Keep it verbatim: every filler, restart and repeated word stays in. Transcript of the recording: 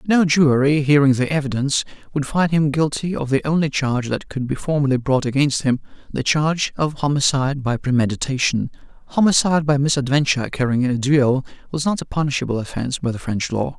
No jury, hearing the evidence, would find him guilty of the only charge that could be formally brought against him, the charge of homicide by premeditation. Homicide by misadventure occurring in a duel was not a punishable offence by the French law.